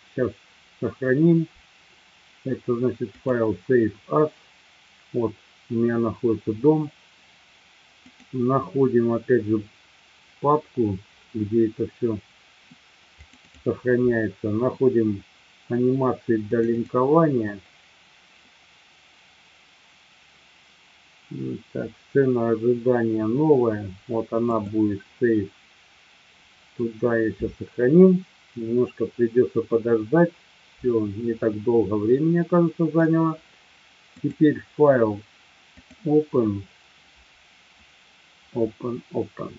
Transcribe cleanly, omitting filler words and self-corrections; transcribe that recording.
Сейчас сохраним. Это значит файл save as. Вот у меня находится дом. Находим опять же папку, где это все сохраняется. Находим анимации для линкования. Так, сцена ожидания новая. Вот она будет save. Туда я сейчас сохраним. Немножко придется подождать. Все, не так долго времени, оказывается, заняло. Теперь файл open.